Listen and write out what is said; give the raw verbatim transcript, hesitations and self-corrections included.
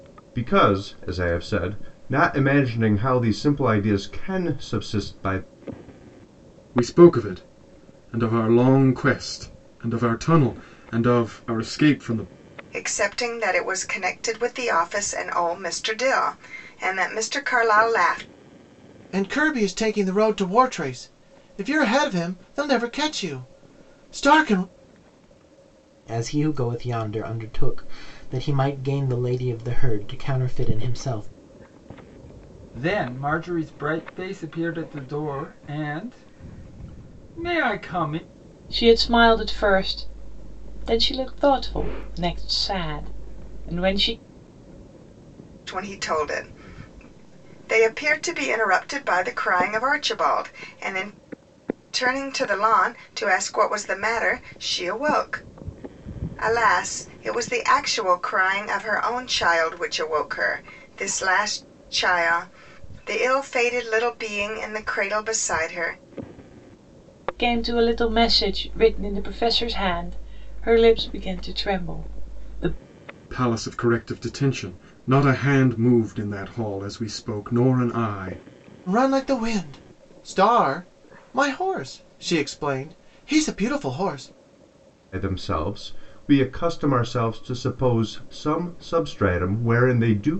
Because, as I have said, not imagining how these simple ideas can subsist by we spoke of it, and of our long quest, and of our tunnel, and of our escape from the excepting that it was connected with the office and old Mister Dill, and that Mister Carlyle laughed. And Kirby is taking the road to Wartrace. If you're ahead of him, they'll never catch you. Stark and... As he who goeth yonder undertook that he might gain the lady of the herd to counterfeit in himself. Then Marjorie's bright face appeared at the door, and... May I come in? She had smiled at first. Then she looked thoughtful, next sad. And when she... When he told it, they appeared to be interrupted by the crying of Archibald, and in turning to the lawn to ask what was the matter, she awoke. Alas, it was the actual crying of her own child which awoke her, this last child, the ill-fated little being in the cradle beside her. Came to a little message written in the professor's hand. Her lips began to tremble. The Palace of Corrective Detention. Not a hand moved in that hall as we spoke, nor an eye. Run like the wind. Star, my horse, she explained. He's a beautiful horse. Themselves, we accustom ourselves to suppose some substratum wherein they do